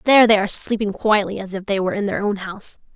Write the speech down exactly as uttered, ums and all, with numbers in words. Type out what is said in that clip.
There they are sleeping quietly as if they were in their own house.